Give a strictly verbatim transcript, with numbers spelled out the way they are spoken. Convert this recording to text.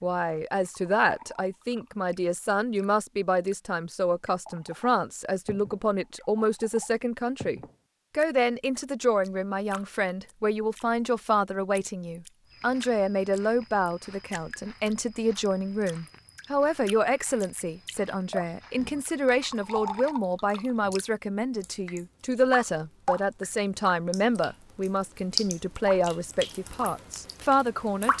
Why, as to that, I think, my dear son, you must be by this time so accustomed to France as to look upon it almost as a second country. Go then into the drawing-room, my young friend, where you will find your father awaiting you. Andrea made a low bow to the Count and entered the adjoining room. However, your Excellency, said Andrea, in consideration of Lord Wilmore by whom I was recommended to you. To the letter, but at the same time, remember, we must continue to play our respective parts. Father Corner